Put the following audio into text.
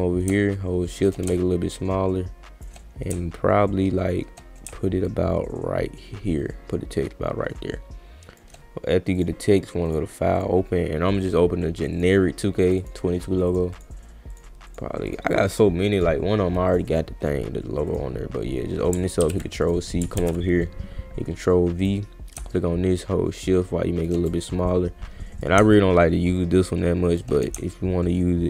over here, hold shift to make it a little bit smaller, and probably like put it about right here. Put the text about right there. After you get the text, want to go to file, open, and I'm just open the generic 2K22 logo. Probably I got so many, like one of them I already got the thing, the logo on there, but yeah, just open this up, hit Control C, come over here, hit Control V, click on this, hold shift while you make it a little bit smaller. And I really don't like to use this one that much, but if you want to use